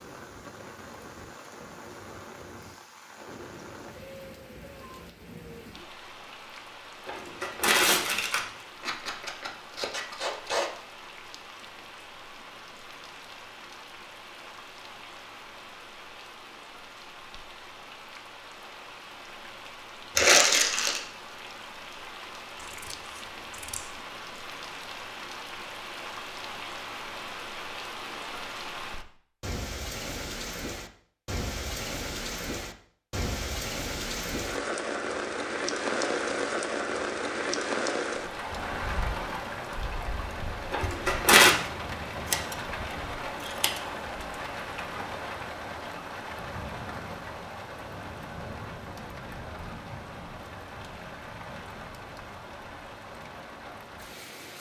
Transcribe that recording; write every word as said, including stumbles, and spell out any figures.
(no speech)